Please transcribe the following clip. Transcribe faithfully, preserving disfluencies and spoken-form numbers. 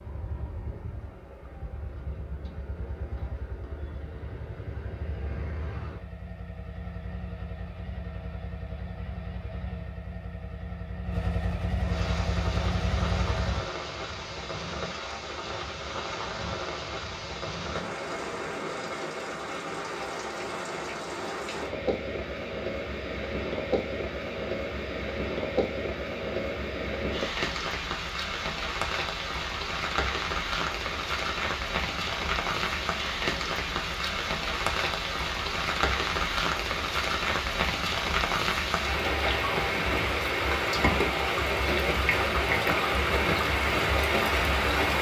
(no speech)